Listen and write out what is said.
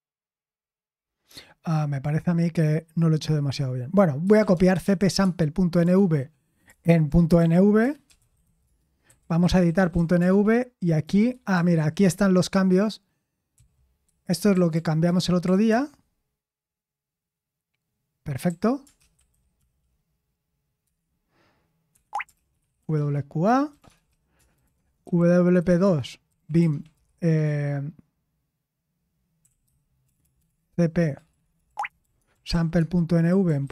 Me parece a mí que no lo he hecho demasiado bien. Bueno, voy a copiar cpsample.nv en .nv. Vamos a editar .nv y aquí, mira, aquí están los cambios. Esto es lo que cambiamos el otro día. Perfecto. WQA, WP2, BIM, CP, sample.nv en